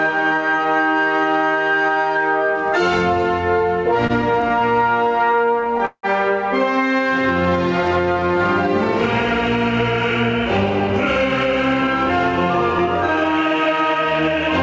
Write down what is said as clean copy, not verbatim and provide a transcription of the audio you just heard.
(no speech)